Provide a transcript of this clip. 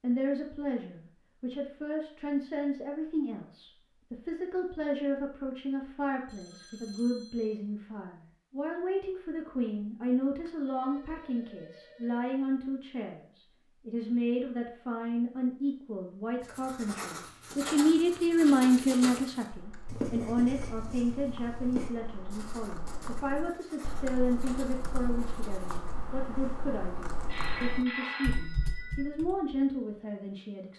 And there is a pleasure which at first transcends everything else, the physical pleasure of approaching a fireplace with a good blazing fire. While waiting for the Queen, I notice a long packing case lying on 2 chairs. It is made of that fine, unequaled white carpentry which immediately reminds you of Nagasaki, and on it are painted Japanese letters in color. If I were to sit still and think of it for a week together, what good could I do? Take me to Sweden. He was more gentle with her than she had expected.